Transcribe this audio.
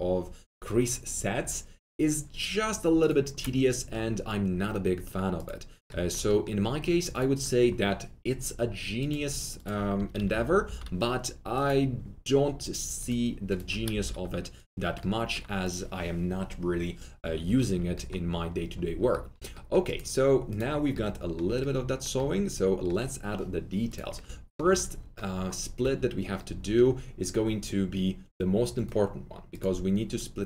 of crease sets is just a little bit tedious, and I'm not a big fan of it. So in my case, I would say that it's a genius endeavor, but I don't see the genius of it that much, as I am not really using it in my day-to-day work. Okay, so now we've got a little bit of that sewing, so let's add the details. First split that we have to do is going to be the most important one, because we need to split